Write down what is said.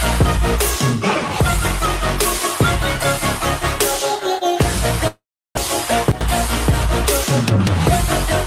(no speech)